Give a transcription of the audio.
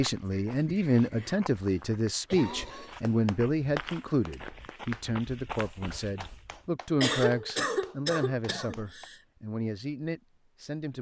patiently and even attentively to this speech, and when Billy had concluded, he turned to the corporal and said, "Look to him, Craggs, and let him have his supper, and when he has eaten it, send him to